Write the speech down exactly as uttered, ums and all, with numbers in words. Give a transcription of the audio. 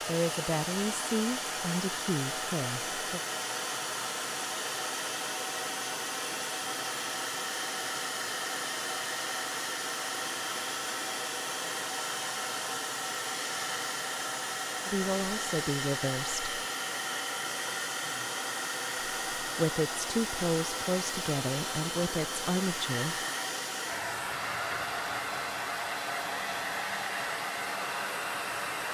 There is a battery C and a key K. We will also be reversed. With its two poles close together and with its armature,